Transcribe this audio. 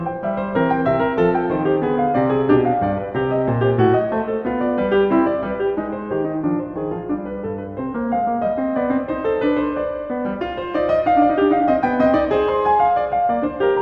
(no speech)